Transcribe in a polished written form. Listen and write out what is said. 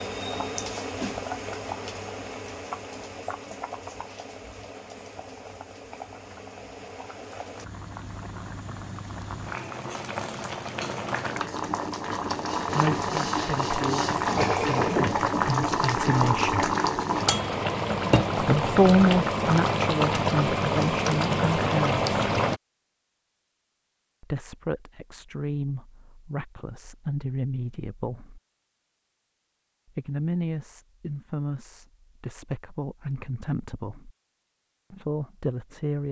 Motor chemicals antimation. Informal, natural and conventional unfairness. Desperate, extreme, reckless and irremediable. Ignominious, infamous, despicable and contemptible. Deleterious